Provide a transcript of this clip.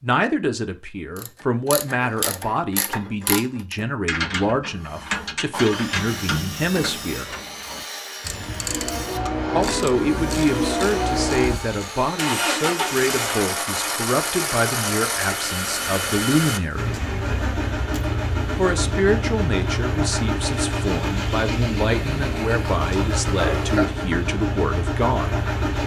Neither does it appear from what matter a body can be daily generated large enough to fill the intervening hemisphere. Also, it would be absurd to say that a body of so great a bulk is corrupted by the mere absence of the luminary. For a spiritual nature receives its form by the enlightenment whereby it is led to adhere to the Word of God.